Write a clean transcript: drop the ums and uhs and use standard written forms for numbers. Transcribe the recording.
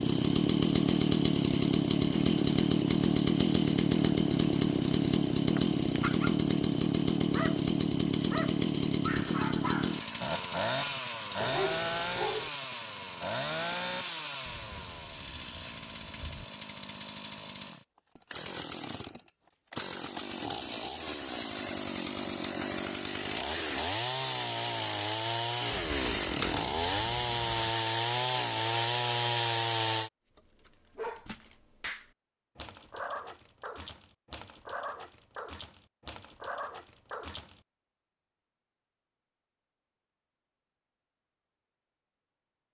(no speech)